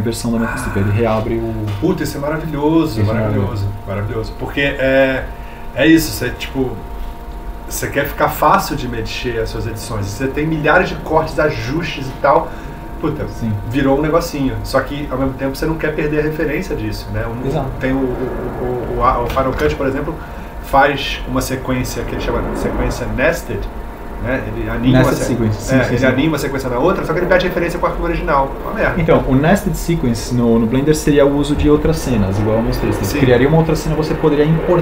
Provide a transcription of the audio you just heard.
versão da Meta-Ciclo, ele reabre o... Puta, isso é maravilhoso, maravilhoso. Porque é isso, você tipo... Você quer ficar fácil de mexer as suas edições, você tem milhares de cortes, ajustes e tal, puta, sim, virou um negocinho. Só que ao mesmo tempo você não quer perder a referência disso, né? Tem o Final Cut, por exemplo, faz uma sequência que ele chama de sequência nested, né? Ele anima anima a sequência na outra, só que ele perde referência com o arquivo original. Uma merda. Então, o nested sequence no Blender seria o uso de outras cenas, igual eu mostrei. Você criaria uma outra cena, você poderia importar